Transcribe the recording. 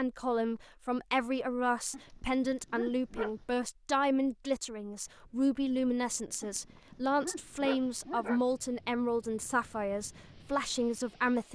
and column, from every arras, pendant and looping, burst diamond glitterings, ruby luminescences, lanced flames of molten emerald and sapphires, flashings of amethyst.